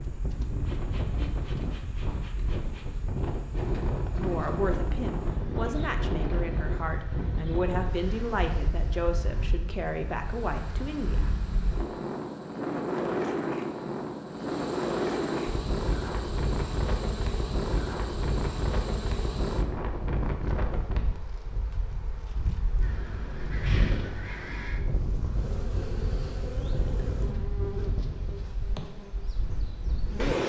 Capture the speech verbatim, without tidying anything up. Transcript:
For Bertha Pymm was a matchmaker in her heart, and would have been delighted that Joseph should carry back a wife to India.